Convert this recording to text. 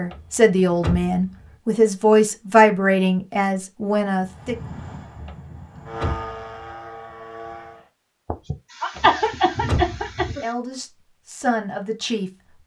said the old man, with his voice vibrating as when a thick... eldest son of the chief